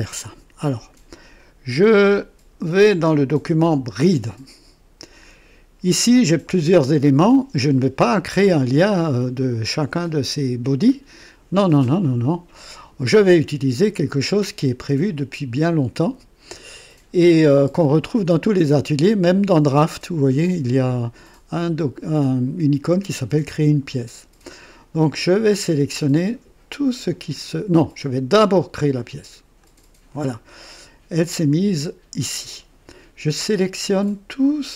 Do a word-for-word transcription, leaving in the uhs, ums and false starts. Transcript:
faire ça. Alors, je vais dans le document bride. Ici, j'ai plusieurs éléments. Je ne vais pas créer un lien de chacun de ces bodies. Non, non, non, non, non. Je vais utiliser quelque chose qui est prévu depuis bien longtemps et euh, qu'on retrouve dans tous les ateliers, même dans Draft. Vous voyez, il y a un un, une icône qui s'appelle créer une pièce. Donc, je vais sélectionner tout ce qui se... Non, je vais d'abord créer la pièce. Voilà. Elle s'est mise ici. Je sélectionne tout